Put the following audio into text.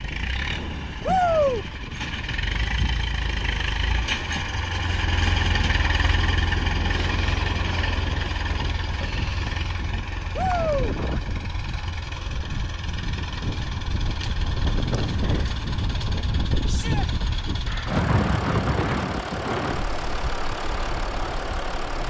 Woo!